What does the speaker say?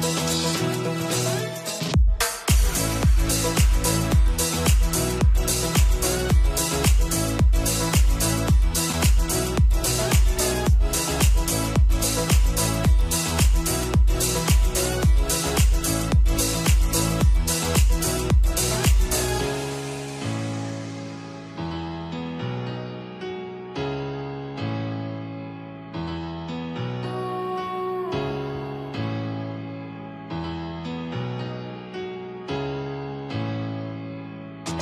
(no speech)